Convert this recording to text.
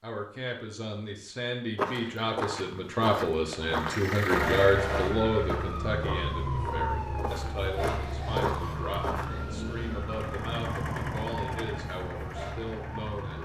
Our camp is on the sandy beach opposite Metropolis and 200 yards below the Kentucky end of the ferry. This title is finally dropped. The stream above the mouth of the Qualla is, however, still known as